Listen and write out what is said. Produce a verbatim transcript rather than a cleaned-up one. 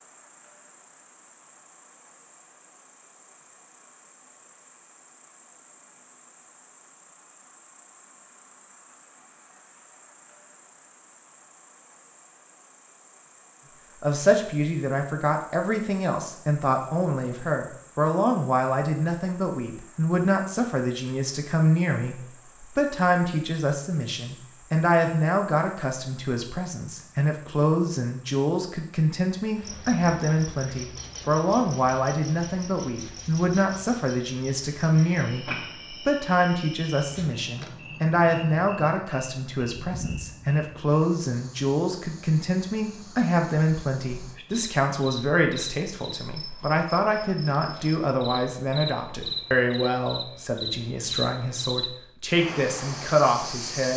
of such beauty that I forgot everything else, and thought only of her. For a long while I did nothing but weep, and would not suffer the genius to come near me. But time teaches us submission, and I have now got accustomed to his presence, and if clothes and jewels could content me, I have them in plenty. For a long while I did nothing but weep, and would not suffer the genius to come near me. But time teaches us submission, and I have now got accustomed to his presence, and if clothes and jewels could content me, I have them in plenty. This counsel was very distasteful to me, but I thought I could not do otherwise than adopt it. "Very well," said the genius, drawing his sword. "Take this and cut off his head."